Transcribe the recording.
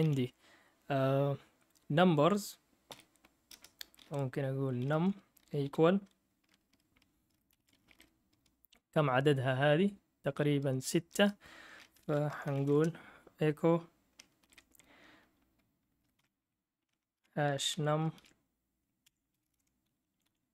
عندي numbers، ممكن اقول num equal كم عددها هذه، تقريبا 6، فحنقول echo hash num